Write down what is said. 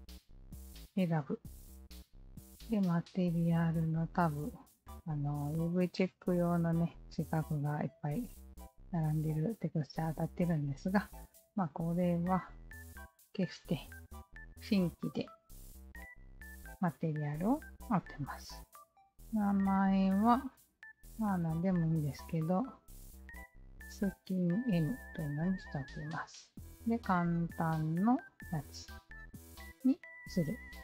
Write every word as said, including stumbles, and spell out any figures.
選ぶ。で、マテリアルのタブ。あの、ユーブイ チェック用のね、四角がいっぱい並んでるテクスチャー当たってるんですが、まあ、これは消して、新規でマテリアルを当てます。名前は、まあ何でもいいんですけど、スキン N というのにしておきます。で、簡単のやつにする。